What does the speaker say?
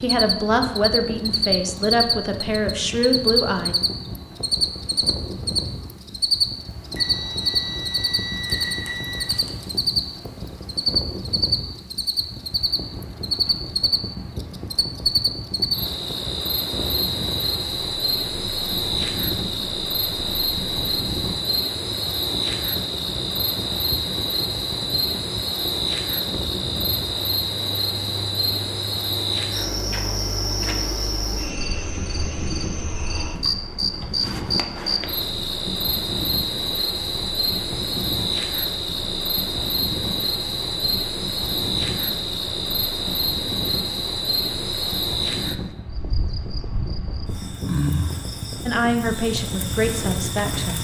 He had a bluff, weather-beaten face lit up with a pair of shrewd blue eyes. Eyeing her patient with great satisfaction.